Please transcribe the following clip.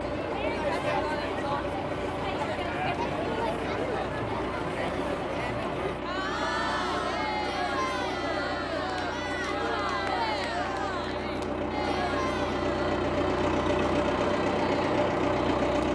(no speech)